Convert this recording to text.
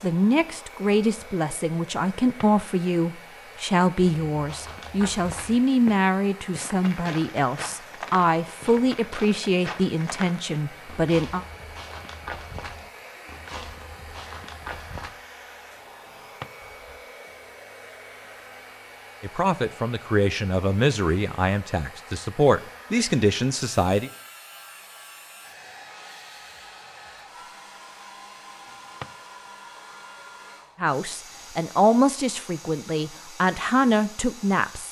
The next greatest blessing which I can offer you shall be yours. You shall see me married to somebody else. I fully appreciate the intention, but a profit from the creation of a misery I am taxed to support. These conditions society house, and almost as frequently Aunt Hannah took naps.